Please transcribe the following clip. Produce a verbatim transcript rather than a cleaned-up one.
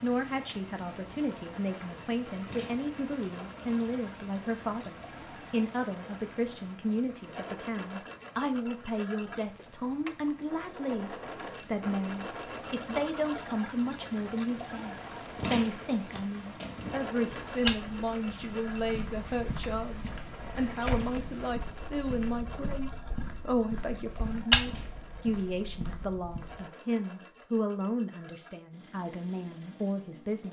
nor had she had opportunity of making acquaintance with any who believed and lived like her father, in other of the Christian communities of the town. "I will pay your debts, Tom, and gladly," said Mary, "if they don't come to much more than you say, than you think, I mean." "Every sin of mine she will lay to her charge, and how am I to lie still in my grave? Oh, I beg your pardon, Mary." Repudiation of the laws of Him who alone understands either man or his business.